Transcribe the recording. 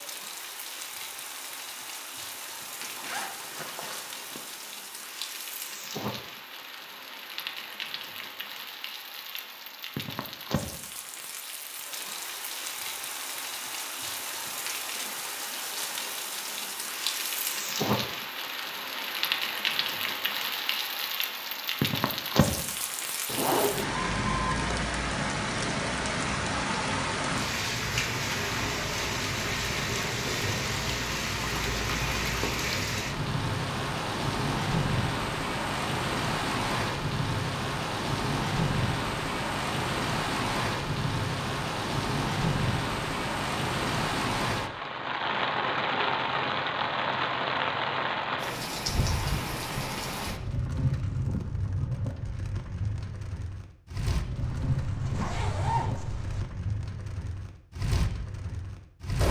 (no speech)